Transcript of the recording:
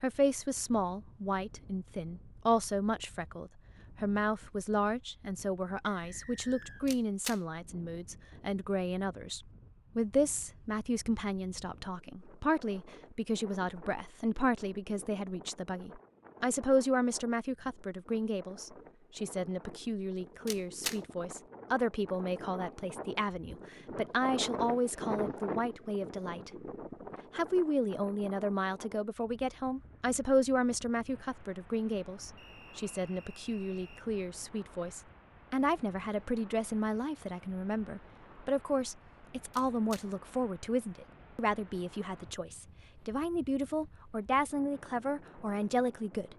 Her face was small, white and thin, also much freckled. Her mouth was large, and so were her eyes, which looked green in some lights and moods, and grey in others. With this, Matthew's companion stopped talking, partly because she was out of breath, and partly because they had reached the buggy. "I suppose you are Mr. Matthew Cuthbert of Green Gables?" she said in a peculiarly clear, sweet voice. "Other people may call that place the Avenue, but I shall always call it the White Way of Delight. Have we really only another mile to go before we get home? I suppose you are Mr. Matthew Cuthbert of Green Gables?" she said in a peculiarly clear, sweet voice. "And I've never had a pretty dress in my life that I can remember. But of course, it's all the more to look forward to, isn't it? I'd rather be if you had the choice. Divinely beautiful, or dazzlingly clever, or angelically good.